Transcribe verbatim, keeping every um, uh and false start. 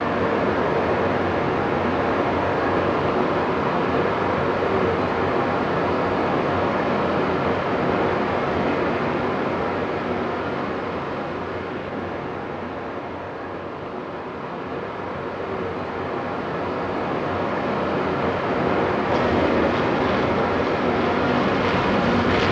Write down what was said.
(no speech)